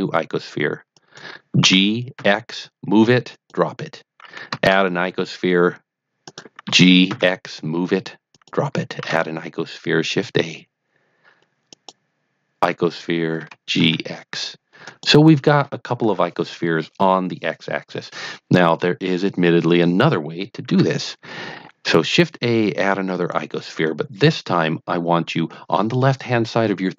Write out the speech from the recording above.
icosphere. G, X, move it, drop it. Add an icosphere. G, X, move it, drop it. Add an icosphere, Shift A. Icosphere, G, X. So we've got a couple of icospheres on the X-axis. Now there is admittedly another way to do this. So Shift A, add another icosphere, but this time I want you on the left-hand side of your